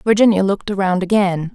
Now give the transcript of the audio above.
Virginia looked around again.